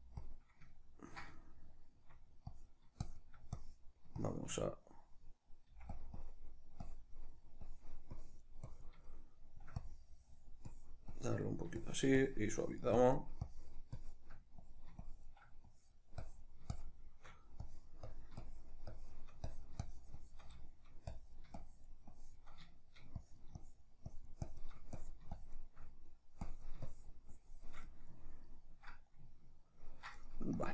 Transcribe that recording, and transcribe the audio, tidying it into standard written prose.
Vamos a darle un poquito así y suavizamos. Vale.